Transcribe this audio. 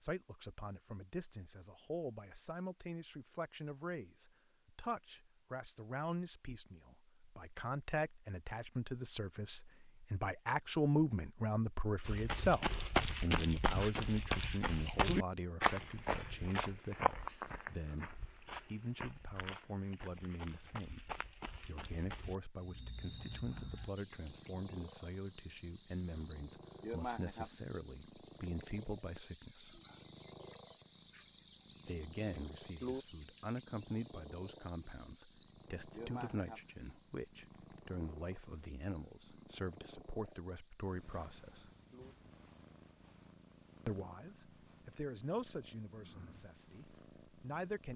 Sight looks upon it from a distance as a whole by a simultaneous reflection of rays. Touch grasps the roundness piecemeal, by contact and attachment to the surface, and by actual movement around the periphery itself. And when the powers of nutrition in the whole body are affected by a change of the health, then, even should the power of forming blood remain the same, the organic force by which the constituents of the blood are transformed into cellular tissue and membranes must necessarily be enfeebled by sickness. They again receive this food unaccompanied by those compounds, destitute of nitrogen, which, during the life of the animals, serve to support the respiratory process. Otherwise, if there is no such universal necessity, neither can